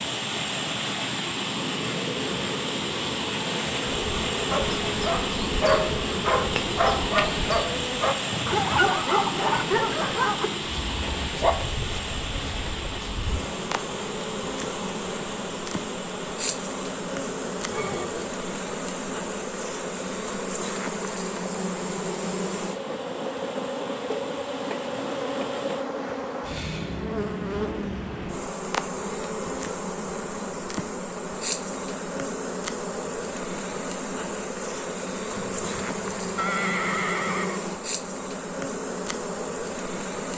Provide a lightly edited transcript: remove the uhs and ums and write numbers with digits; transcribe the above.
(no speech)